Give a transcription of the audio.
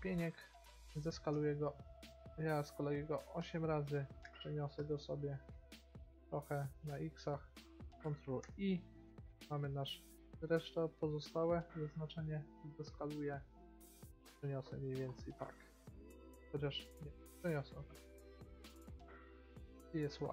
pieniek, zeskaluję go, ja z kolei go 8 razy, przeniosę go sobie trochę na X-ach, Ctrl I, mamy nasz reszta pozostałe zaznaczenie, zeskaluję, przeniosę mniej więcej tak, chociaż nie, przeniosę tak i jest ładnie.